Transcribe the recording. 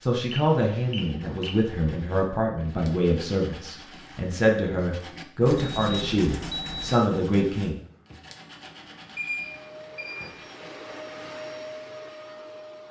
So she called a handmaid that was with her in her apartment by way of service, and said to her, "Go to Ardashir, son of the great king."